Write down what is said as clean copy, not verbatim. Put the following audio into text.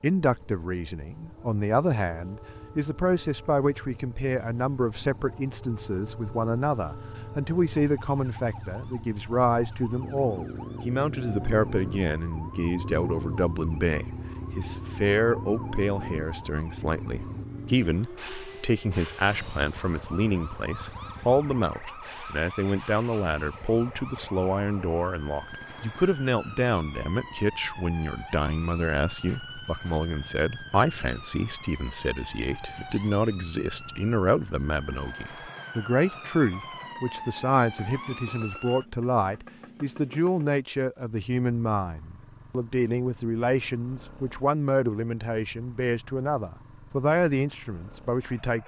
Inductive reasoning, on the other hand, is the process by which we compare a number of separate instances with one another until we see the common factor that gives rise to them all. He mounted to the parapet again and gazed out over Dublin Bay, his fair oak-pale hair stirring slightly. Kevin, taking his ash plant from its leaning place, hauled them out, and as they went down the ladder, pulled to the slow iron door and locked it. "You could have knelt down, damn it, Kitch, when your dying mother asked you," Buck Mulligan said. "I fancy," Stephen said as he ate, "it did not exist in or out of the Mabinogi." The great truth which the science of hypnotism has brought to light is the dual nature of the human mind, of dealing with the relations which one mode of limitation bears to another, for they are the instruments by which we take